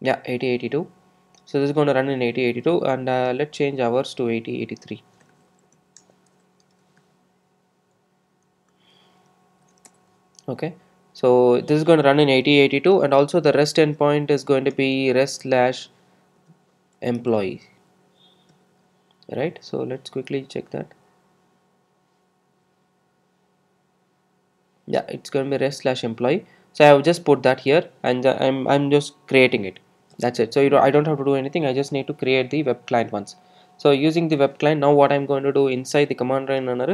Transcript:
Yeah, 8082. So this is going to run in 8082, and let's change hours to 8083. Okay, so this is going to run in 8082, and also the REST endpoint is going to be REST/employee, right? So let's quickly check that. Yeah, it's going to be REST/employee. So I have just put that here, and I'm just creating it. That's it. So I don't have to do anything. I just need to create the web client once. So using the web client, now what I'm going to do inside the command line runner